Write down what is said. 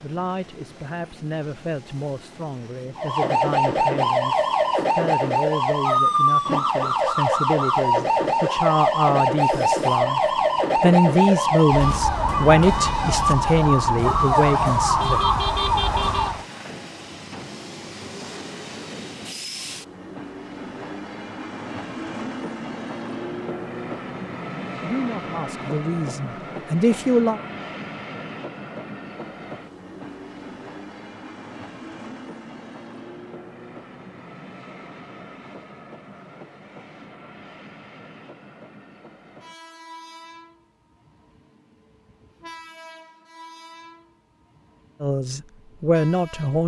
The light is perhaps never felt more strongly as a divine presence, stirring all those inarticulate sensibilities which are our deepest love. Then in these moments, when it instantaneously awakens do not ask the reason, and if you like, were not